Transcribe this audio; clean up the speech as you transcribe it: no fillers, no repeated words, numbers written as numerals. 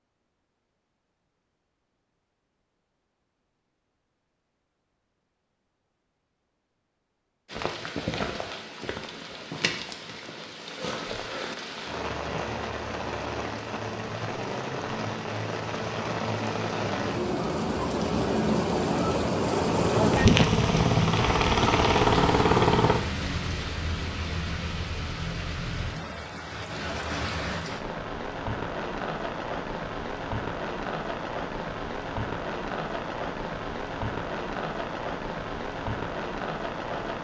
(no speech)